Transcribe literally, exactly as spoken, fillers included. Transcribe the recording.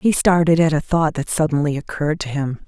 He started at a thought that suddenly occurred to him.